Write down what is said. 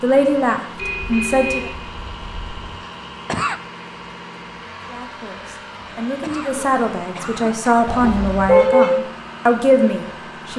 The lady laughed and said to the black horse, and looking to the saddlebags which I saw upon him a while gone, "Now give me."